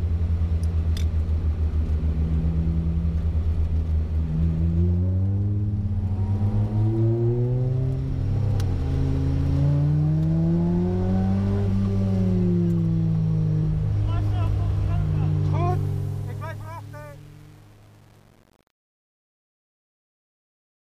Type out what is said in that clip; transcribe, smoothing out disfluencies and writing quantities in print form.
(no speech)